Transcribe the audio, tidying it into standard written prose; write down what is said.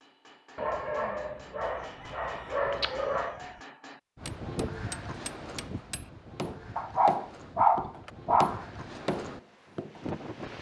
(no speech)